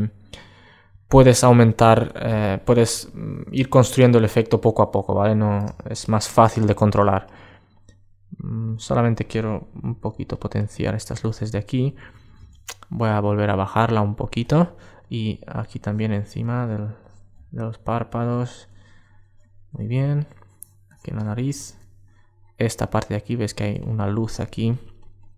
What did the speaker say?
puedes aumentar, puedes ir construyendo el efecto poco a poco, ¿vale? No, es más fácil de controlar. Solamente quiero un poquito potenciar estas luces de aquí. Voy a volver a bajarla un poquito. Y aquí también encima de los párpados. Muy bien. Aquí en la nariz. Esta parte de aquí, ves que hay una luz aquí